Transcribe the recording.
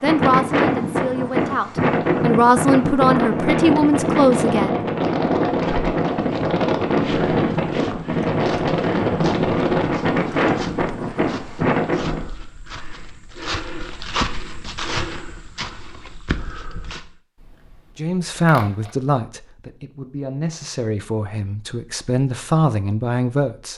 Then Rosalind and Celia went out, and Rosalind put on her pretty woman's clothes again. James found with delight that it would be unnecessary for him to expend a farthing in buying votes,